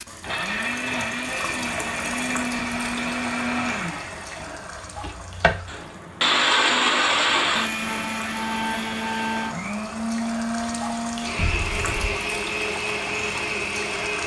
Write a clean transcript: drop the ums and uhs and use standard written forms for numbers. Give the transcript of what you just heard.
(no speech)